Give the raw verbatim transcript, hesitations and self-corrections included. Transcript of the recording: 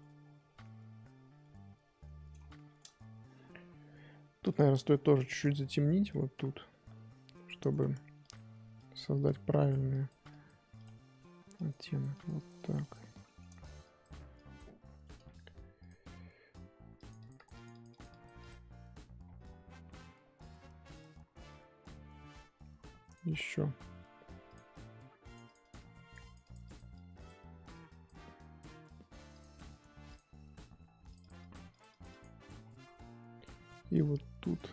Тут, наверное, стоит тоже чуть-чуть затемнить вот тут, чтобы создать правильный оттенок. Вот так. Еще. И вот тут.